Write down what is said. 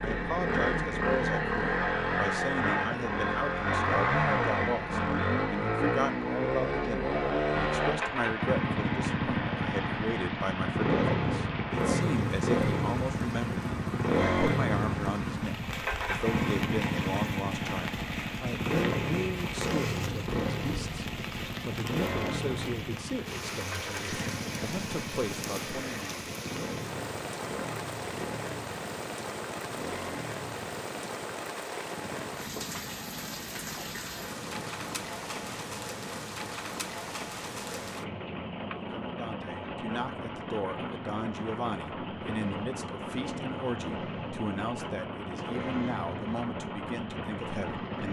I apologized as well as I could by saying that I had been out in the snow and had got lost, and had forgotten all about the dinner, and expressed my regret for the disappointment I had created by my forgetfulness. It seemed as if he almost remembered me, and I put my arm around his neck, as though he had been a long-lost child. I had heard weird stories of those beasts, but had never associated serious danger with them. The hunt took place about 20 minutes. Knocked at the door of the Don Giovanni, and in the midst of feast and orgy, to announce that it is even now the moment to begin to think of heaven, and